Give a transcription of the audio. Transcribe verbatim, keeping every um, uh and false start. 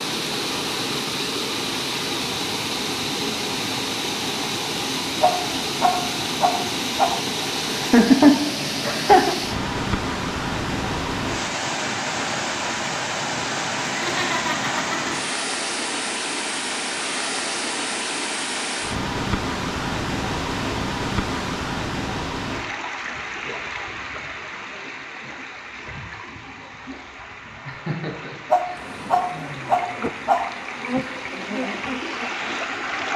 (no speech)